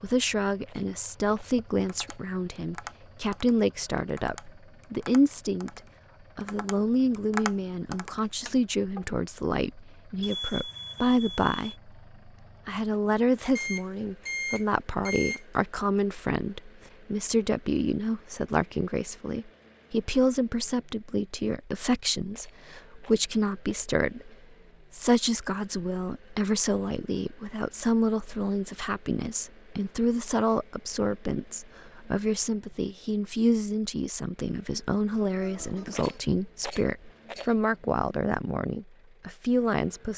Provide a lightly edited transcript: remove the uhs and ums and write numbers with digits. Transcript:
With a shrug and a stealthy glance round him, Captain Lake started up. The instinct of the lonely and gloomy man unconsciously drew him towards the light, and he approached. By the by, I had a letter this morning from that party, our common friend, Mr. W., you know, said Larkin gracefully. He appeals imperceptibly to your affections, which cannot be stirred. Such is God's will, ever so lightly, without some little thrillings of happiness. And through the subtle absorbance of your sympathy, he infuses into you something of his own hilarious and exulting spirit. From Mark Wilder that morning. A few lines